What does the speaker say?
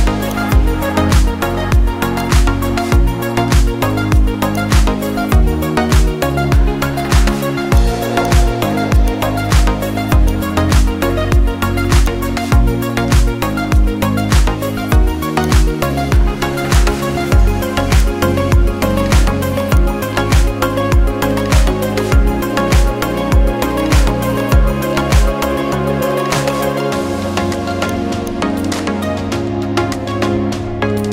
(no speech)